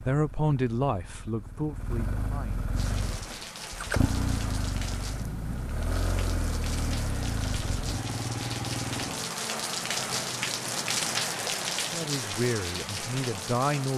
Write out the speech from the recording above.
Thereupon did Life look thoughtfully behind. That is weary and neither die nor